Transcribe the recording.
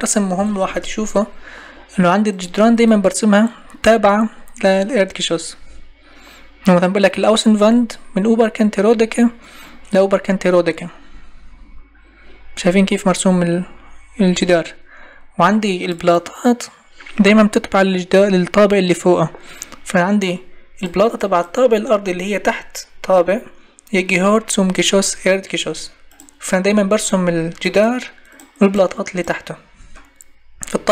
رسم مهم الواحد يشوفه انه عندي الجدران دايما برسمها تابعة للإردكيشوس. مثلا بقول لك الأوسنفاند من أوبركانت رودكه لأوبركانت رودكه، شايفين كيف مرسوم الجدار. وعندي البلاطات دايما بتتبع للطابق اللي فوقه، فعندي البلاطة تبع الطابق الأرضي اللي هي تحت طابق يجي هورت سوم كيشوس إردكيشوس، فأنا دايما برسم الجدار والبلاطات اللي تحته.